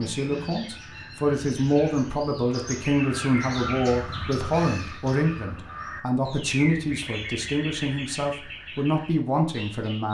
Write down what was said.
Monsieur le Comte, for it is more than probable that the King will soon have a war with Holland or England, and opportunities for distinguishing himself would not be wanting for a man